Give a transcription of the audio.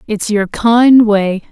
It's your kind way